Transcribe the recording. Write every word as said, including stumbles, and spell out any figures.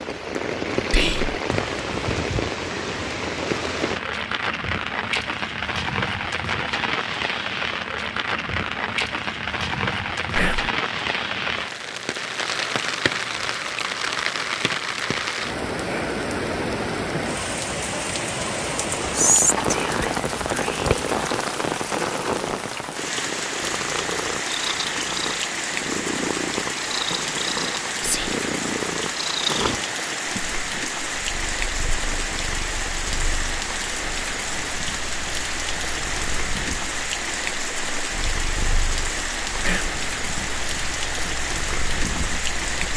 (no speech)